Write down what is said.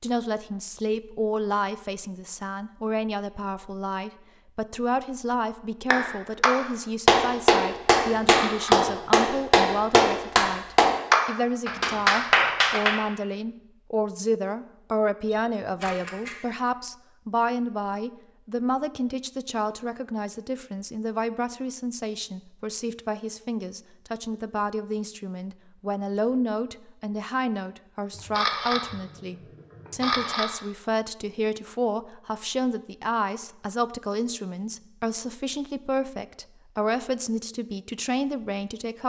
Do not let him sleep or lie facing the sun, or any other powerful light, but throughout his life be careful that all his use of eyesight be under conditions of ample and well-directed light. If there is a guitar, or mandolin, or zither, or a piano available, perhaps, by and by, the mother can teach the child to recognize the difference in the vibratory sensation perceived by his fingers touching the body of the instrument when a low note and a high note are struck alternately. Simple tests referred to heretofore have shown that the eyes, as optical instruments, are sufficiently perfect. Our efforts need to be to train the brain to take